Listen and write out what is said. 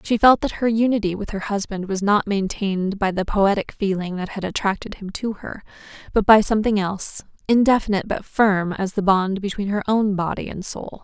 She felt that her unity with her husband was not maintained by the poetic feeling that had attracted him to her, but by something else, indefinite but firm as the bond between her own body and soul.